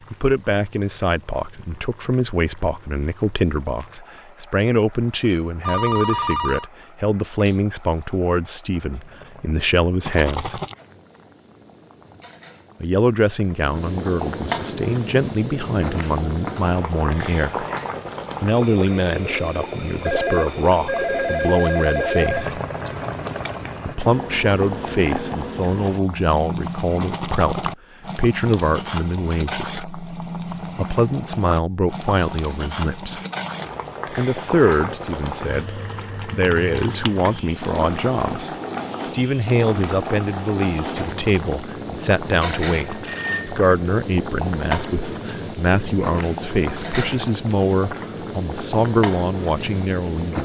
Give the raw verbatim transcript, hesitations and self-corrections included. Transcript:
He put it back in his side pocket and took from his waist pocket a nickel tinderbox, sprang it open too, and having lit his cigarette, held the flaming spunk towards Stephen in the shell of his hands. A yellow dressing gown ungirdled was sustained gently behind him on the mild morning air. An elderly man shot up near the spur of rock, with a glowing red face. The plump, shadowed face and sullen oval jowl recalled a prelate, patron of art in the Middle Ages. A pleasant smile broke quietly over his lips. "And a third," Stephen said, "there is, who wants me for odd jobs." Stephen hailed his upended valise to the table and sat down to wait. The gardener, apron masked with Matthew Arnold's face, pushes his mower on the sombre lawn, watching narrowly the